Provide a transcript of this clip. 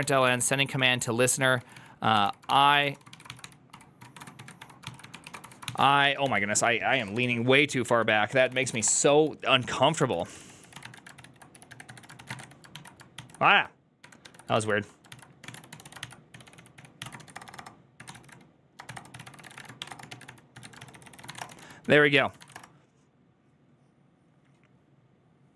ln sending command to listener. Oh my goodness, I am leaning way too far back. That makes me so uncomfortable. Ah, that was weird. There we go.